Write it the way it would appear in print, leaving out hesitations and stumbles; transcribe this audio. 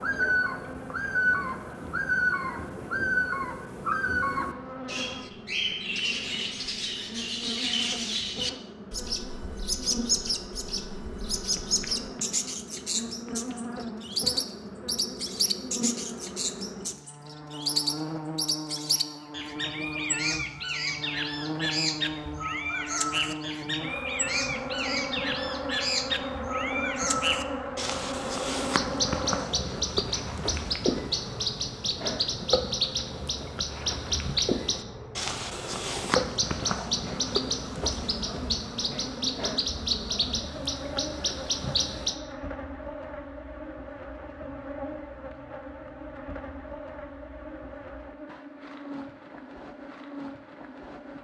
(no speech)